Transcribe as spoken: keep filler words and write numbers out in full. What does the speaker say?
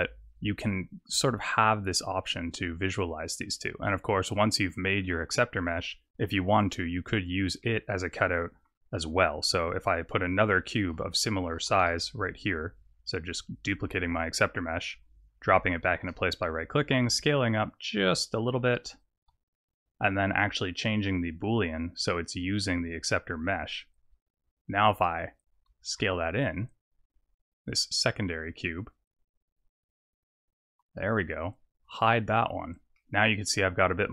you can sort of have this option to visualize these two. And of course, once you've made your acceptor mesh, if you want to, you could use it as a cutout as well. So if I put another cube of similar size right here, so just duplicating my acceptor mesh, dropping it back into place by right-clicking, scaling up just a little bit, and then actually changing the Boolean so it's using the acceptor mesh. Now if I scale that in, this secondary cube, there we go, hide that one. Now you can see I've got a bit